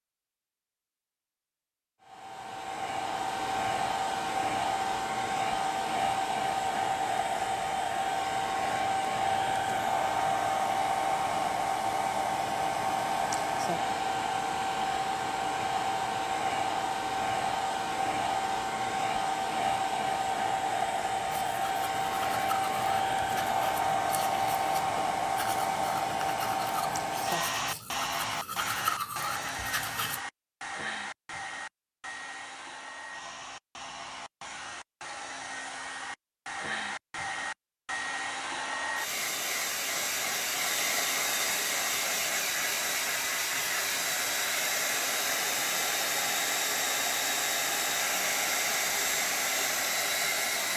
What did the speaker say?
(no speech)